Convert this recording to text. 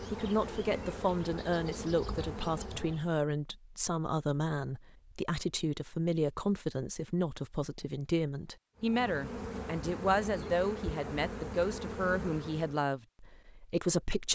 He could not forget the fond and earnest look that had passed between her and some other man, the attitude of familiar confidence, if not of positive endearment. He met her, and it was as though he had met the ghost of her whom he had loved. It was a picture